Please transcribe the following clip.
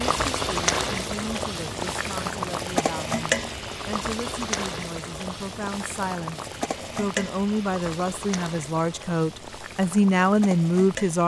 continuing to live disconsolately about him, and to listen to these noises in profound silence, broken only by the rustling of his large coat, as he now and then moved his arm